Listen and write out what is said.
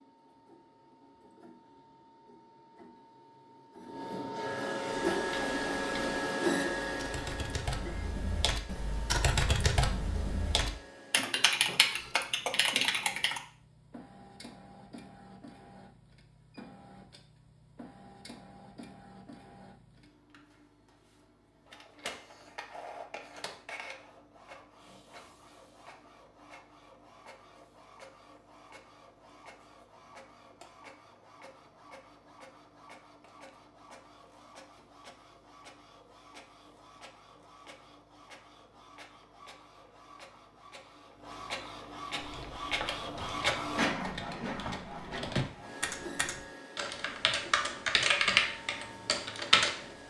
(no speech)